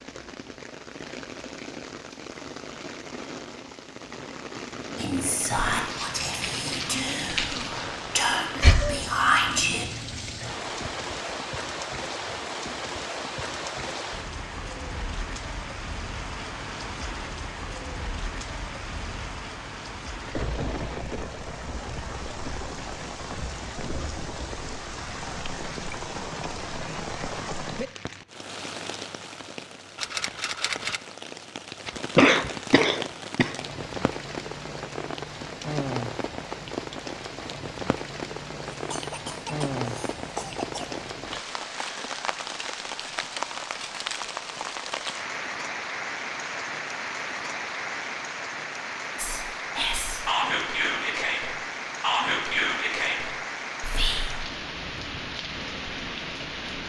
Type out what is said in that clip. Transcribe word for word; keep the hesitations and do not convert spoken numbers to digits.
Inside, whatever you do, don't look behind you.